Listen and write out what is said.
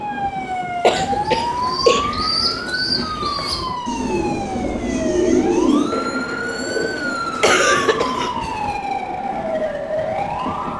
(no speech)